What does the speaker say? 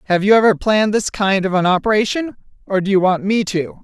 Have you ever planned this kind of an operation, or do you want me to?